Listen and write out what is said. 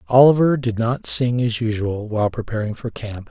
Oliver did not sing as usual while preparing for camp,